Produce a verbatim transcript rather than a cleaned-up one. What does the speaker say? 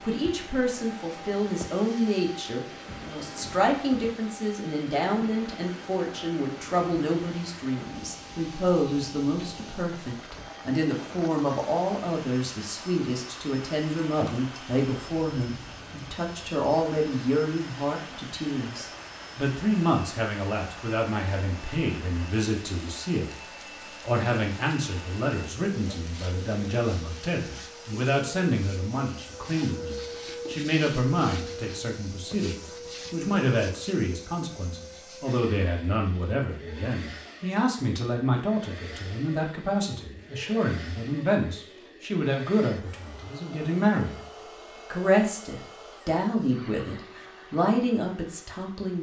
Could each person fulfill his own nature, the most striking differences in endowment and fortune would trouble nobody's dreams. Compose the most perfect, and in the form of all others the sweetest to a tender mother, lay before him, and touched her already yearning heart to tears. But three months having elapsed without my having paid any visit to Lucia, or having answered the letters written to me by the damigella Maltese, and without sending her the money she claimed of me, she made up her mind to take certain proceedings, which might have had serious consequences, although they had none whatever in the end. He asked me to let my daughter go to him in that capacity, assuring me that in Venice she would have good opportunities of getting married. Caressed it, dallied with it, lighting up its toppling